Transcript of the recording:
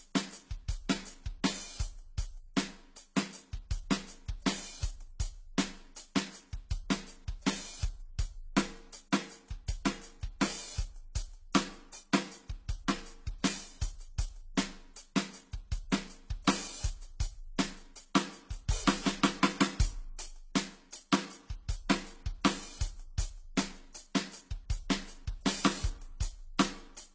(no speech)